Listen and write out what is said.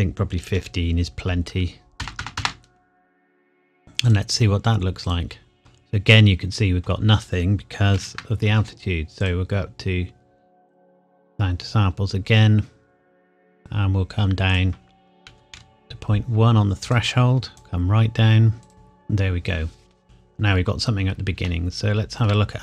think probably 15 is plenty. And let's see what that looks like. So again, you can see we've got nothing because of the altitude. So we'll go up to down to samples again, and we'll come down to 0.1 on the threshold, come right down, and there we go. Now we've got something at the beginning. So let's have a look at